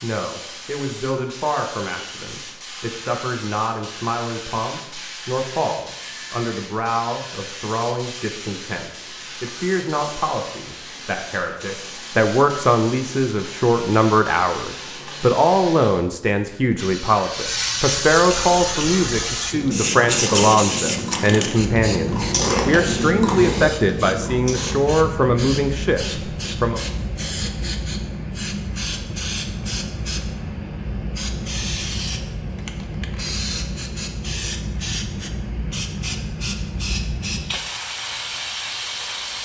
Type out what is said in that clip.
No, it was builded far from accident. It suffers not in smiling pomp, nor falls under the brow of thralling discontent. It fears not policy, that heretic, that works on leases of short-numbered hours, but all alone stands hugely politic. Prospero calls for music to soothe the frantic Alonso and his companions. We are strangely affected by seeing the shore from a moving ship,